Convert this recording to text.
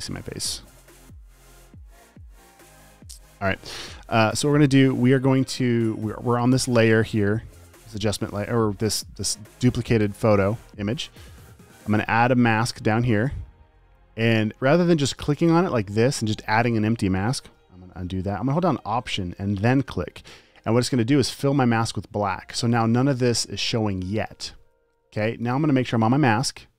See my face. All right. So what we're going to do, we're on this layer here, this adjustment layer, or this duplicated photo image. I'm going to add a mask down here. And rather than just clicking on it like this and just adding an empty mask, I'm going to undo that. I'm going to hold down Option and then click. And what it's going to do is fill my mask with black. So now none of this is showing yet. Okay. Now I'm going to make sure I'm on my mask.